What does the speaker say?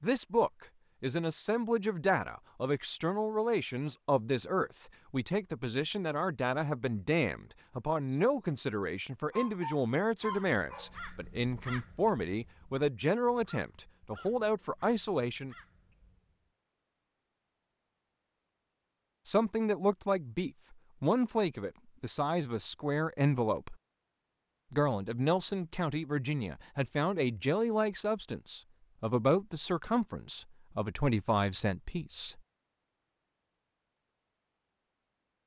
This book is an assemblage of data of external relations of this Earth. We take the position that our data have been damned upon no consideration for individual merits or demerits, but in conformity with a general attempt to hold out for isolation something that looked like beef, one flake of it the size of a square envelope. Garland of Nelson County, Virginia, had found a jelly-like substance of about the circumference of a 25-cent piece.